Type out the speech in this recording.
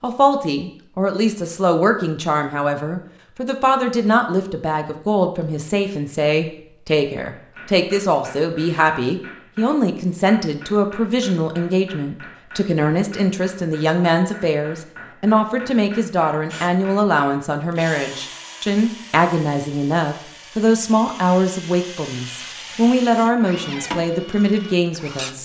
A faulty, or at least a slow-working charm, however, for the father did not lift a bag of gold from his safe and say, "Take her. Take this also. Be happy." He only consented to a provisional engagement, took an earnest interest in the young man's affairs, and offered to make his daughter an annual allowance on her marriage. Agonizing enough for those small hours of wakefulness when we let our emotions play the primitive games with us.